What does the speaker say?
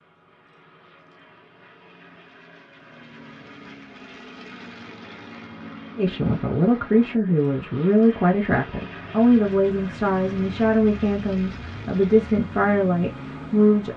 Of a little creature who was really quite attractive. Only the blazing stars and the shadowy phantoms of the distant firelight moved